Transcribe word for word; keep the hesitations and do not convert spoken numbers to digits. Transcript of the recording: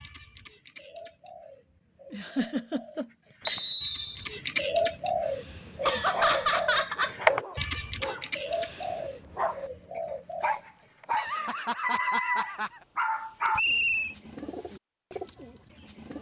(no speech)